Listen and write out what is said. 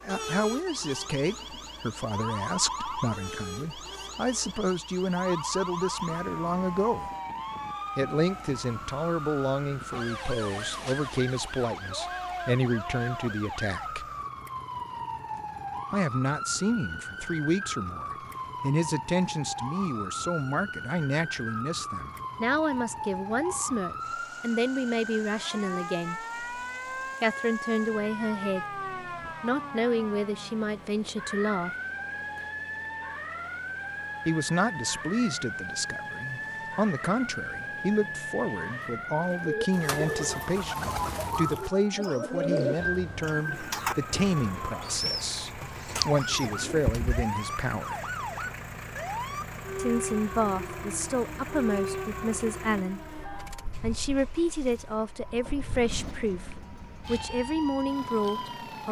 How is this, Kate? Her father asked, not unkindly. I supposed you and I had settled this matter long ago. At length his intolerable longing for repose overcame his politeness, and he returned to the attack. I have not seen him for 3 weeks or more, and his attentions to me were so marked I naturally missed them. Now I must give one smirk, and then we may be rational again. Catherine turned away her head, not knowing whether she might venture to laugh. He was not displeased at the discovery. On the contrary, he looked forward with all the keener anticipation to the pleasure of what he mentally termed the taming process, once she was fairly within his power. Sentence in Bath was still uppermost with Mrs. Allen, and she repeated it after every fresh proof, which every morning brought